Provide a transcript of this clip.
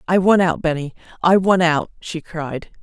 "I won out, Benny. I won out," she cried.